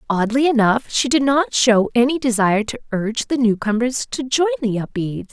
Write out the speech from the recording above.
Oddly enough, she did not show any desire to urge the newcomers to join the Upbeats.